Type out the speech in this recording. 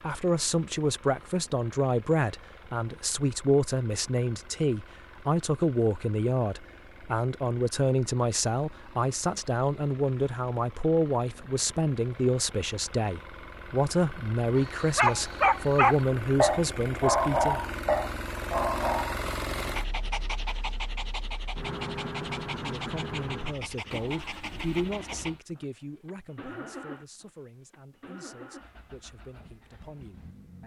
After a sumptuous breakfast on dry bread and sweet water misnamed tea, I took a walk in the yard, and on returning to my cell, I sat down and wondered how my poor wife was spending the auspicious day. What a Merry Christmas for a woman whose husband was eating. The accompanying purse of gold, we do not seek to give you recompense for the sufferings and insults which have been heaped upon you.